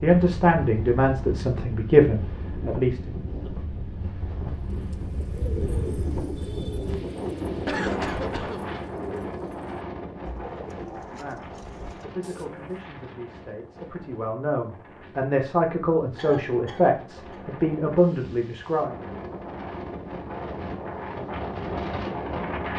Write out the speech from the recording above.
The understanding demands that something be given, at least. The physical conditions of these states are pretty well known, and their psychical and social effects have been abundantly described.